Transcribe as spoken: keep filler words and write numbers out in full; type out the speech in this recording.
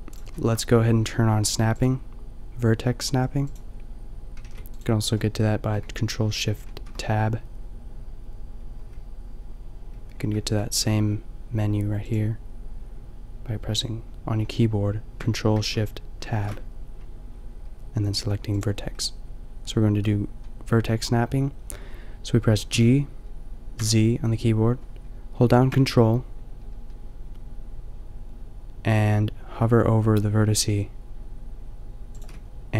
Let's go ahead and turn on snapping, vertex snapping. You can also get to that by Control Shift Tab. You can get to that same menu right here by pressing on your keyboard Control Shift Tab and then selecting vertex. So we're going to do vertex snapping. So we press G, Z on the keyboard, hold down Control, and hover over the vertice